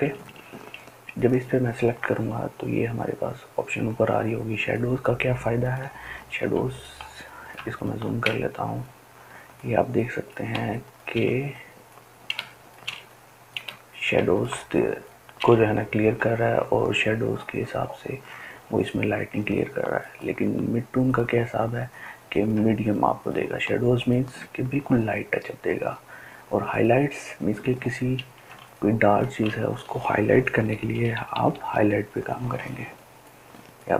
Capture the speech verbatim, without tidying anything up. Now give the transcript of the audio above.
पे। जब इस पर मैं सेलेक्ट करूँगा तो ये हमारे पास ऑप्शन ऊपर आ रही होगी। शेडोज़ का क्या फ़ायदा है, शेडोज़ इसको मैं जूम कर लेता हूँ। ये आप देख सकते हैं कि शेडोज़ को जो है ना क्लियर कर रहा है और शेडोज़ के हिसाब से वो इसमें लाइटिंग क्लियर कर रहा है। लेकिन मिड टोन का क्या हिसाब है कि मीडियम आपको देगा। शेडोज़ मीन्स कि बिल्कुल लाइट टचअप देगा, और हाइलाइट्स मीन्स कि किसी कोई डार्क चीज़ है उसको हाईलाइट करने के लिए आप हाईलाइट पे काम करेंगे। आप